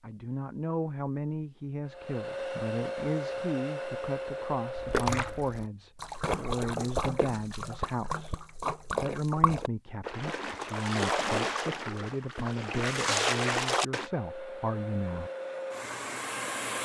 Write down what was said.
I do not know how many he has killed, but it is he who cut the cross upon the foreheads, for it is the badge of his house. That reminds me, Captain, that you are not quite situated upon a bed of roses yourself, are you now?